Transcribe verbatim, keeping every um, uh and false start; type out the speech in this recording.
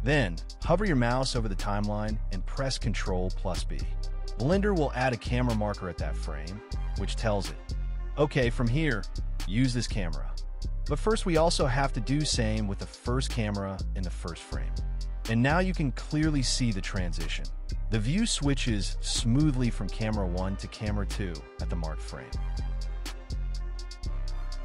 Then, hover your mouse over the timeline and press control plus B. Blender will add a camera marker at that frame, which tells it, okay, from here, use this camera. But first we also have to do same with the first camera in the first frame. And now you can clearly see the transition. The view switches smoothly from camera one to camera two at the marked frame.